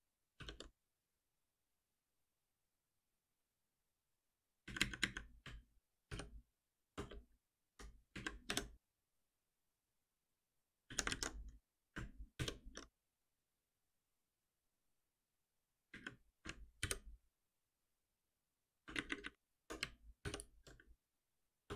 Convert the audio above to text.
(no speech)